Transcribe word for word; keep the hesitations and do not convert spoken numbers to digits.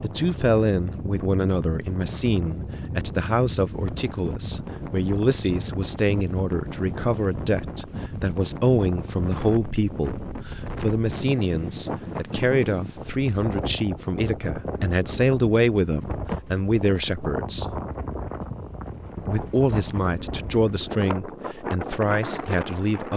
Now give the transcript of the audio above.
The two fell in with one another in Messene, at the house of Orticulus, where Ulysses was staying in order to recover a debt that was owing from the whole people; for the Messenians had carried off three hundred sheep from Ithaca, and had sailed away with them, and with their shepherds, with all his might to draw the string, and thrice he had to leave